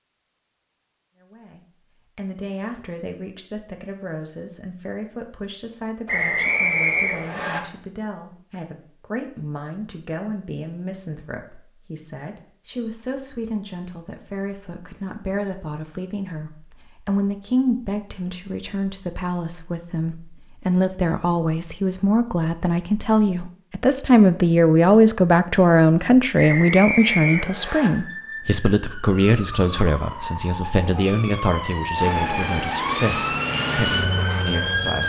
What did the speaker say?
their way, and the day after they reached the thicket of roses, and Fairyfoot pushed aside the branches and led the way into the dell. "I have a great mind to go and be a misanthrope," he said. She was so sweet and gentle that Fairyfoot could not bear the thought of leaving her, and when the king begged him to return to the palace with him and live there always, he was more glad than I can tell you. "At this time of the year we always go back to our own country, and we don't return until spring." "His political career is closed forever, since he has offended the only authority which is able to promote his success, the exercise